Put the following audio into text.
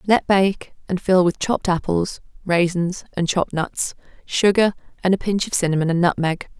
Let bake and fill with chopped apples, raisins and chopped nuts, sugar and a pinch of cinnamon and nutmeg.